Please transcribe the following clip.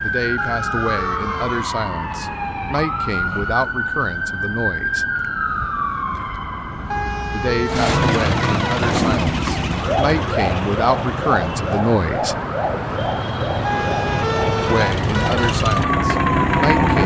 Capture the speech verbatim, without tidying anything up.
The day passed away in utter silence. Night came without recurrence of the noise. The day passed away in utter silence. Night came without recurrence of the noise. Way in utter silence. Night came